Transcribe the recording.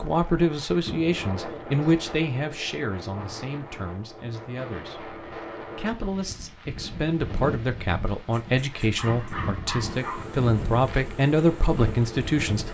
cooperative associations in which they have shares on the same terms as the others. Capitalists expend a part of their capital on educational, artistic, philanthropic, and other public institutions